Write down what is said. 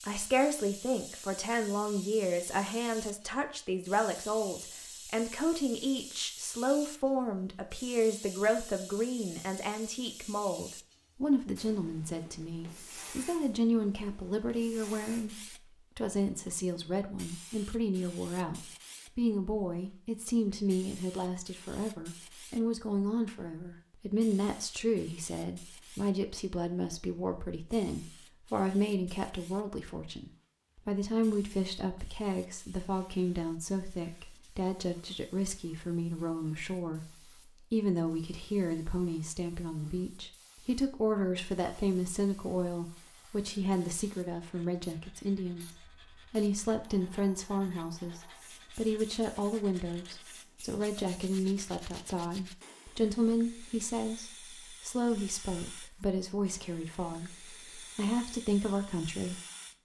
I scarcely think for 10 long years a hand has touched these relics old, and coating each, slow-formed, appears the growth of green and antique mould. One of the gentlemen said to me, "Is that a genuine cap of Liberty you're wearing?" 'Twas Aunt Cecile's red one, and pretty near wore out. Being a boy, it seemed to me it had lasted forever, and was going on forever. "Admitting that's true," he said, "my gypsy blood must be wore pretty thin, for I've made and kept a worldly fortune." By the time we'd fished up the kegs, the fog came down so thick, Dad judged it risky for me to row him ashore, even though we could hear the ponies stamping on the beach. He took orders for that famous Seneca oil, which he had the secret of from Red Jacket's Indians, and he slept in friends' farmhouses, but he would shut all the windows, so Red Jacket and me slept outside. "Gentlemen," he says. Slow he spoke, but his voice carried far. "I have to think of our country.